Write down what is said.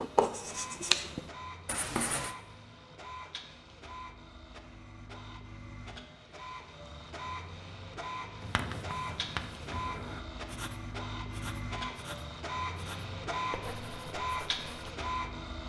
(no speech)